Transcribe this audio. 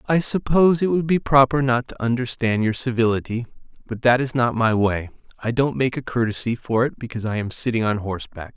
I suppose it would be proper not to understand your civility, but that is not my way. I don't make a courtesy for it because I am sitting on horseback.